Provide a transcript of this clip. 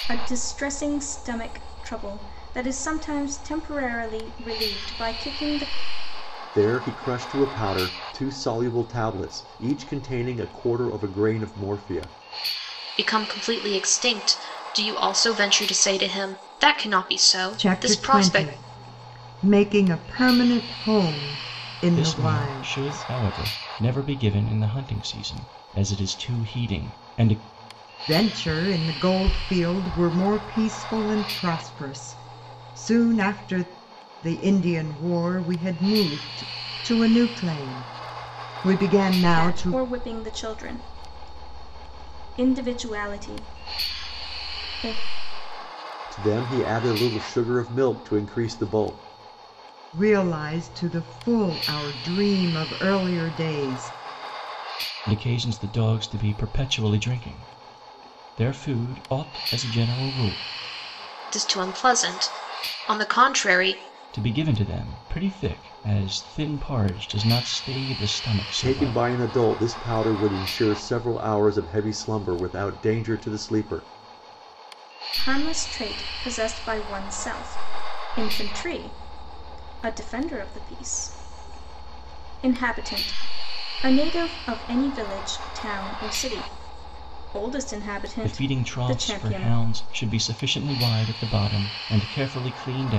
a distressing stomach trouble that is sometimes temporarily relieved by kicking the... There he crushed to a powder 2 soluble tablets, each containing 1/4 of a grain of morphia. Become completely extinct, do you also venture to say to him, that cannot be so? Chapter this prospect... 20. Making a permanent home in the wild. Should, however, never be given in the hunting season, as it is too heating, and Venture in the gold field were more peaceful and prosperous. Soon after the Indian War, we had moved to a new claim. We began now to... Or whipping the children. Individuality. To them he added a little sugar of milk to increase the bulk. Realized to the full our dream of earlier days. It occasions the dogs to be perpetually drinking. Their food ought, as a general rule, it is too unpleasant. On the contrary, to be given to them pretty thick, as thin porridge does not stay the stomach so well. Taken by an adult, this powder would ensure several hours of heavy slumber without danger to the sleeper. Harmless trait possessed by oneself. Infantry. A defender of the peace. Inhabitant. A native of any village, town, or city. Oldest inhabitant, the feeding troughs for hounds should be sufficiently wide at the bottom and carefully cleaned out.